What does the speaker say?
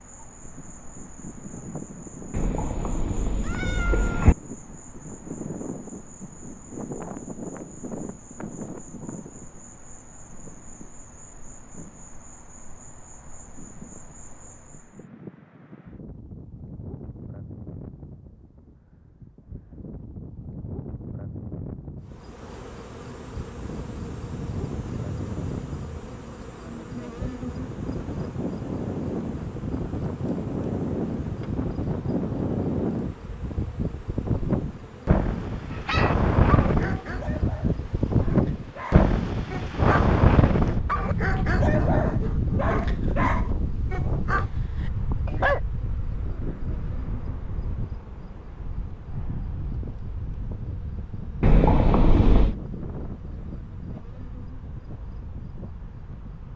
(no speech)